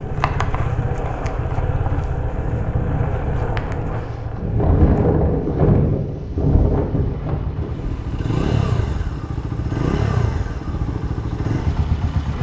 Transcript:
(no speech)